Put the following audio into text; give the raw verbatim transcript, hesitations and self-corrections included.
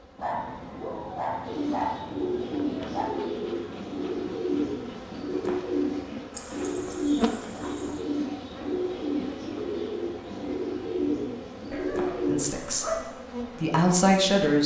Instincts. The outside shutters